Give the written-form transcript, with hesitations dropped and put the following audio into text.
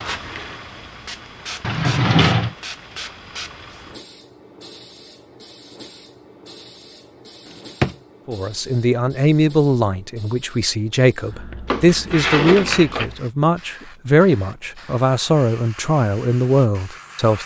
For us in the unamiable light in which we see Jacob. This is the real secret of much, very much, of our sorrow and trial in the world.